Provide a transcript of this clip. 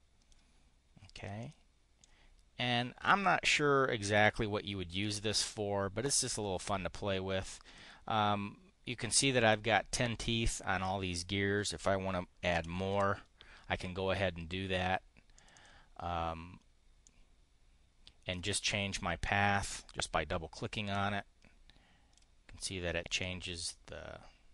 Okay. And I'm not sure exactly what you would use this for, but it's just a little fun to play with. You can see that I've got 10 teeth on all these gears. If I want to add more, I can go ahead and do that. And just change my path just by double clicking on it. You can see that it changes the